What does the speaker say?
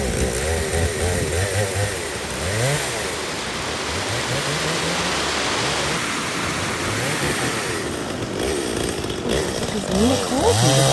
Because Nina called me.